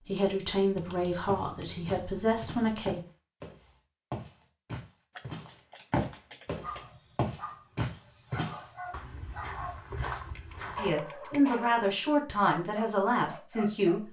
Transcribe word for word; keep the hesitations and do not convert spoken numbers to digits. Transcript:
He had retained the brave heart that he had possessed when occasion. In the rather short time that has elapsed since you